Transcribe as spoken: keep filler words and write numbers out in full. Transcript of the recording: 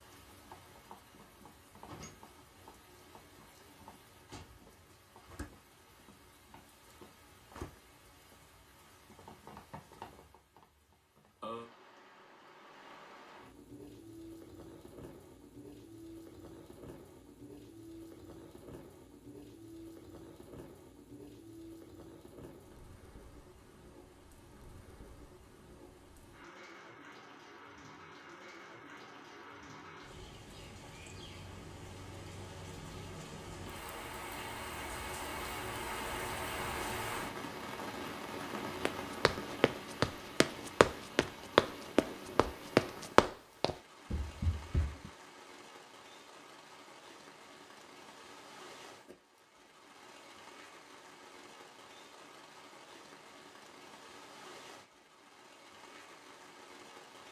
Uh.